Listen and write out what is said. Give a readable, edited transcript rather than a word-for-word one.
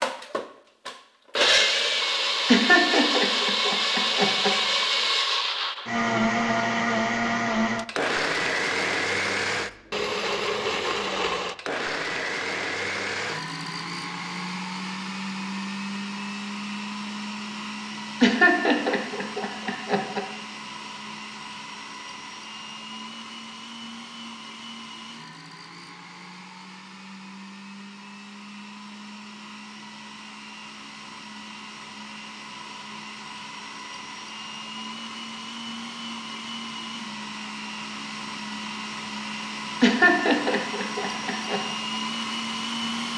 (no speech)